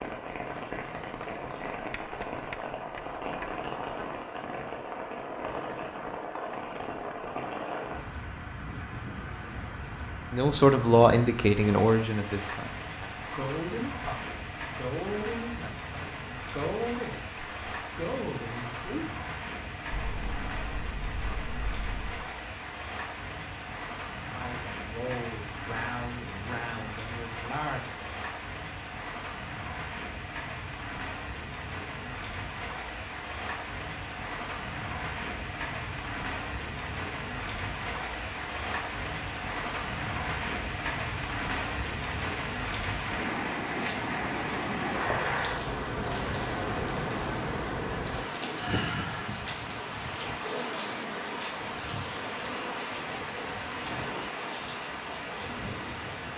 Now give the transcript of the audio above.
No sort of law indicating an origin of this crime. Golden spots, golden spots, golden, golden streets. As they rolled round and round on this large boat.